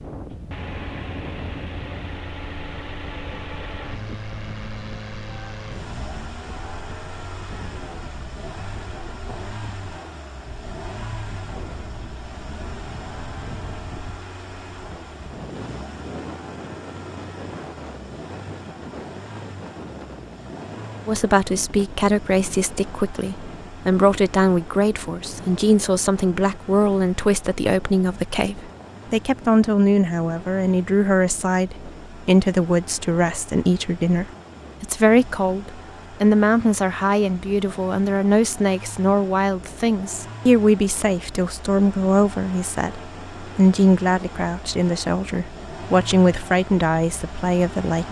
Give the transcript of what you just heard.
Was about to speak, Caddock raised his stick quickly and brought it down with great force, and Jean saw something black whirl and twist at the opening of the cave. They kept on till noon, however, and he drew her aside into the woods to rest and eat her dinner. It's very cold, and the mountains are high and beautiful, and there are no snakes nor wild things. Here we'd be safe till storm blow over, he said, and Jean gladly crouched in the shelter, watching with frightened eyes the play of the light.